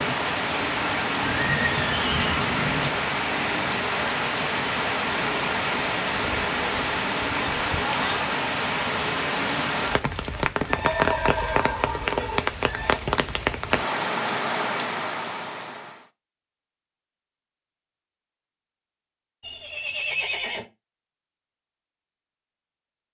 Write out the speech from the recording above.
(no speech)